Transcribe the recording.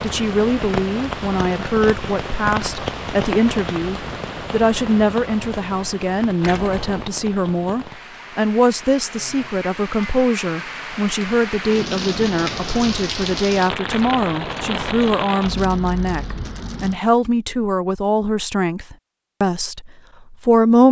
Did she really believe, when I had heard what passed at the interview, that I should never enter the house again, and never attempt to see her more? And was this the secret of her composure when she heard the date of the dinner appointed for the day after to-morrow? She threw her arms round my neck, and held me to her with all her strength. Rest. For a moment